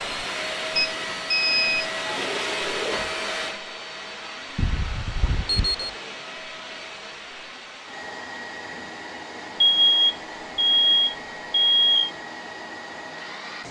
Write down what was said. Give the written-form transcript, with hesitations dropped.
(no speech)